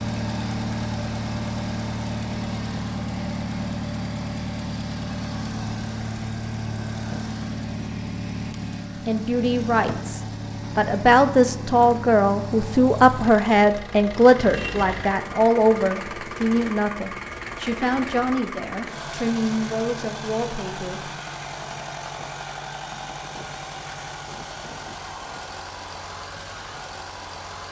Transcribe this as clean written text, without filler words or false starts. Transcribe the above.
And Beauty writes, "But about this tall girl who threw up her head and glittered like that all over, he knew nothing. She found Johnny there, trimming rows of wallpaper.